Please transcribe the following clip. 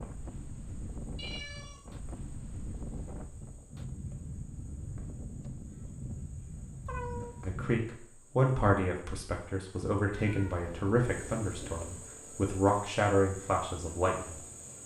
At Creek, one party of prospectors was overtaken by a terrific thunderstorm, with rock-shattering flashes of lightning.